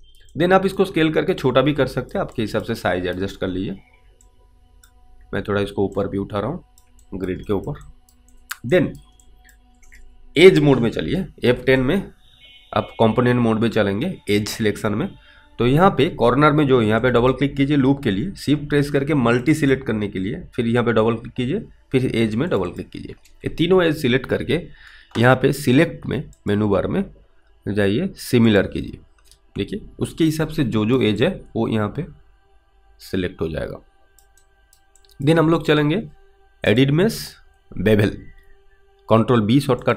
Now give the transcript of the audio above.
Then आप इसको scale करके छोटा भी कर सकते हैं, आपके हिसाब से साइज एडजस्ट कर लीजिए। मैं थोड़ा इसको ऊपर भी उठा रहा हूँ ग्रिड के ऊपर। देन एज मोड में चलिए, F10 में आप कंपोनेंट मोड में चलेंगे एज सिलेक्शन में। तो यहाँ पे कॉर्नर में जो यहाँ पे डबल क्लिक कीजिए लूप के लिए, शिफ्ट प्रेस करके मल्टी सिलेक्ट करने के लिए, फिर यहाँ पे डबल क्लिक कीजिए, फिर एज में डबल क्लिक कीजिए। ये तीनों एज सिलेक्ट करके यहाँ पे सिलेक्ट में मेनू बार में जाइए, सिमिलर कीजिए। देखिए उसके हिसाब से जो एज है वो यहाँ पे सिलेक्ट हो जाएगा। देन हम लोग चलेंगे edit mesh bevel, Ctrl B shortcut